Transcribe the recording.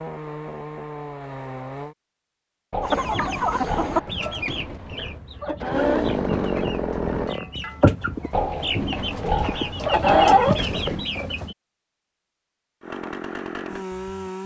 (no speech)